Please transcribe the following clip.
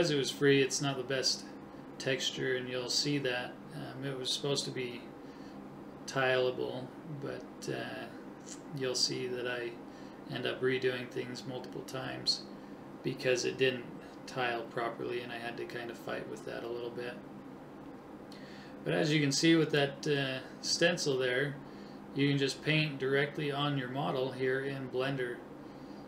Because it was free, it's not the best texture, and you'll see that. It was supposed to be tileable, but you'll see that I end up redoing things multiple times because it didn't tile properly, and I had to kind of fight with that a little bit. But as you can see with that stencil there, you can just paint directly on your model here in Blender.